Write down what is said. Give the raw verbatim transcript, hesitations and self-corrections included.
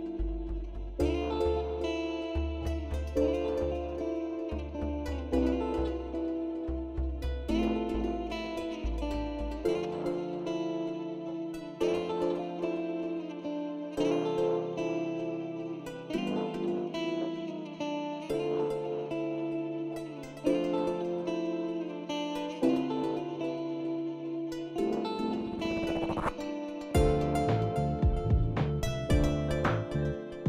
(no speech)